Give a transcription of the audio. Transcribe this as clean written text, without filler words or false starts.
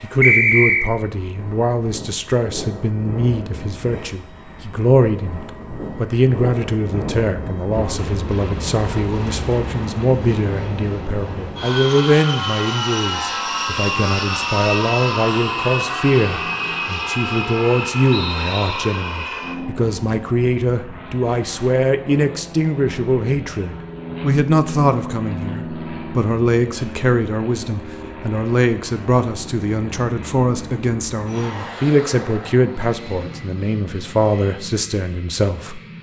He could have endured poverty, and while this distress had been the meed of his virtue, he gloried in it. But the ingratitude of the Turk and the loss of his beloved Sophia were misfortunes more bitter and irreparable. I will revenge my injuries. If I cannot inspire love, I will cause fear, and chiefly towards you, my arch enemy, because, my creator, do I swear inextinguishable hatred. We had not thought of coming here, but our legs had carried our wisdom, and our legs had brought us to the uncharted forest against our will. Felix had procured passports in the name of his father, sister, and himself.